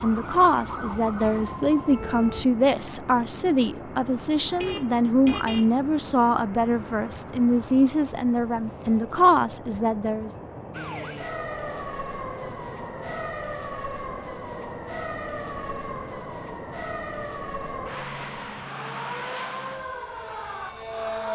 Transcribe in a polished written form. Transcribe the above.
And the cause is that there has lately come to this, our city, a physician than whom I never saw a better versed in diseases and their remedies. And the cause is that there is...